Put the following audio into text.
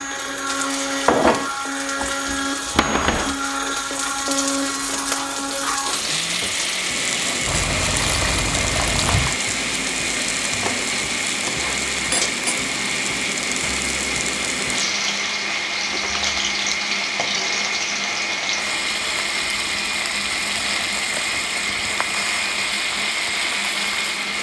(no speech)